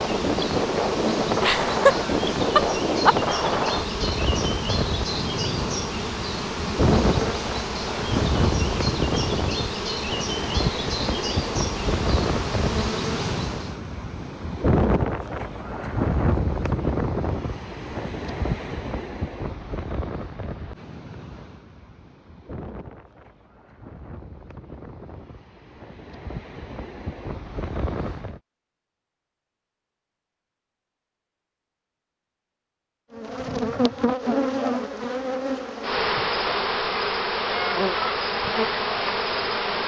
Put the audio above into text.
(no speech)